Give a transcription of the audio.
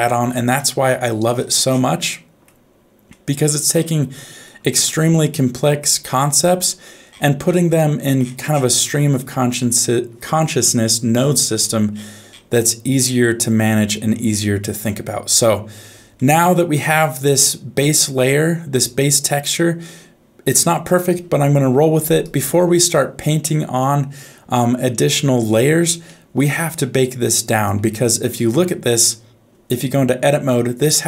add-on, and that's why I love it so much, because it's taking extremely complex concepts and putting them in kind of a stream of consciousness node system that's easier to manage and easier to think about. So now that we have this base layer, this base texture, it's not perfect, but I'm going to roll with it. Before we start painting on additional layers, we have to bake this down, because if you look at this, if you go into edit mode, this